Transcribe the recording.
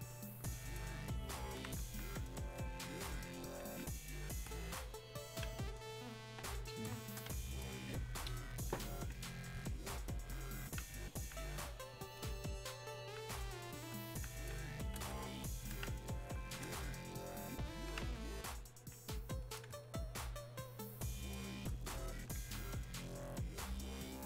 (no speech)